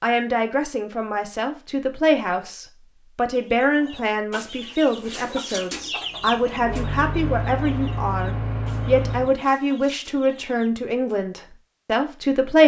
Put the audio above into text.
I am digressing from myself to the playhouse. But a barren plan must be filled with episodes. I would have you happy wherever you are, yet I would have you wish to return to England. To the playhouse.